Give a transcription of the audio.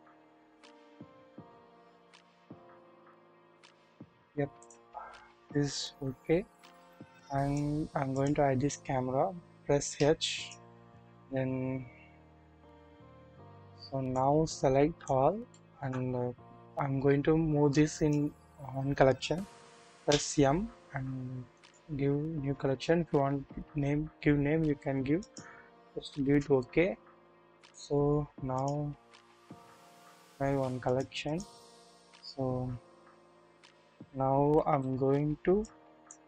Yep, this is okay. And I'm going to hide this camera. Press H, then so now select all, and I'm going to move this in one collection. Press M and give new collection. If you want name, give name, you can give. Just give it OK. So now try one collection. So now I'm going to